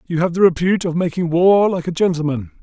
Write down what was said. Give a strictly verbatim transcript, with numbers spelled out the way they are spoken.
You have the repute of making war like a gentleman.